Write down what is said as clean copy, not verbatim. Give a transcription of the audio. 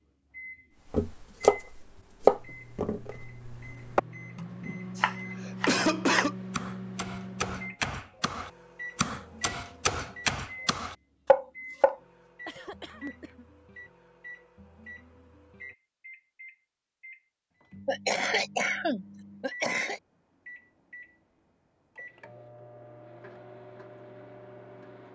(no speech)